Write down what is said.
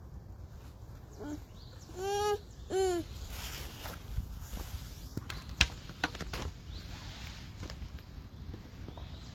(no speech)